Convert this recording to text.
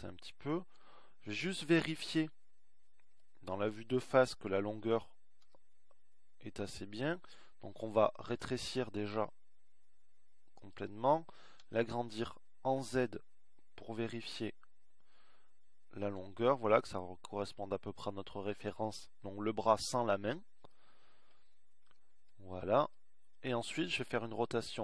un petit peu. Je vais juste vérifier dans la vue de face que la longueur est assez bien. Donc on va rétrécir déjà complètement, l'agrandir en Z pour vérifier la longueur, voilà, que ça corresponde à peu près à notre référence, donc le bras sans la main. Voilà, et ensuite je vais faire une rotation